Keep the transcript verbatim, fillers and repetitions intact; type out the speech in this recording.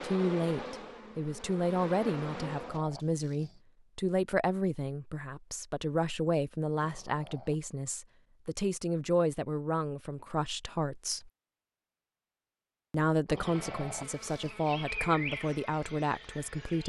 Too late. It was too late already not to have caused misery. Too late for everything, perhaps, but to rush away from the last act of baseness, the tasting of joys that were wrung from crushed hearts. Now that the consequences of such a fall had come before the outward act was completed,